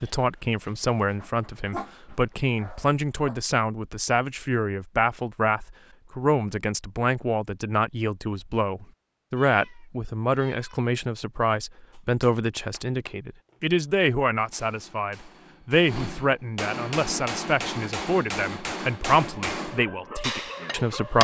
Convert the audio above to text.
The taunt came from somewhere in front of him, but Kane, plunging toward the sound with the savage fury of baffled wrath, caromed against a blank wall that did not yield to his blow. The rat, with a muttering exclamation of surprise, bent over the chest indicated. "It is they who are not satisfied. They who threaten that unless satisfaction is afforded them, and promptly, they will take it." Of surprise